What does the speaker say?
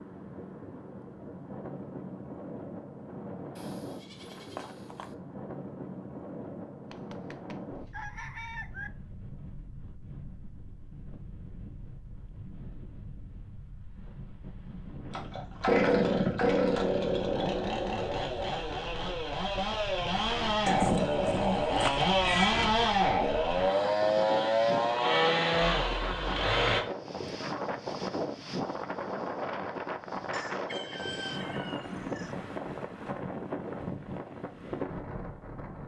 (no speech)